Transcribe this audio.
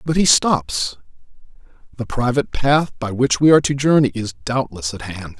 But he stops. The private path by which we are to journey is doubtless at hand.